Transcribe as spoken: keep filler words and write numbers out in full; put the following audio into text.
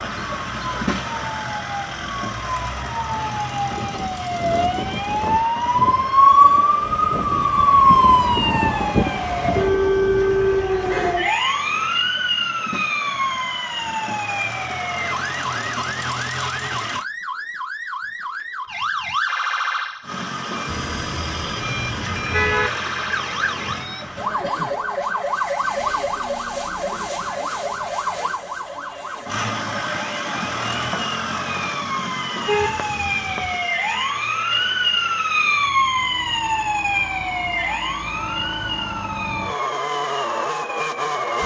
(no speech)